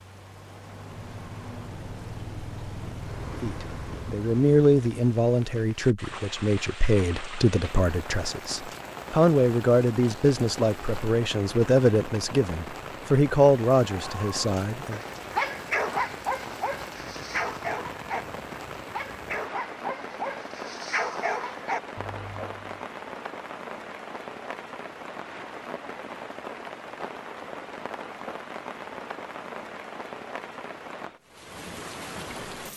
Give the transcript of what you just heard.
They were merely the involuntary tribute which nature paid to the departed tresses. Conway regarded these businesslike preparations with evident misgiving, for he called Rogers to his side